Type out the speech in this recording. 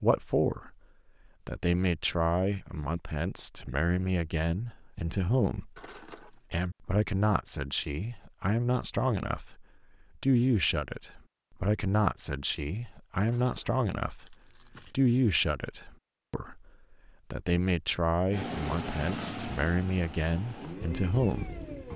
What for? That they may try a month hence to marry me again, and to whom? But I cannot, said she. I am not strong enough. Do you shut it. But I cannot, said she. I am not strong enough. Do you shut it. That they may try a month hence to marry me again, and to whom?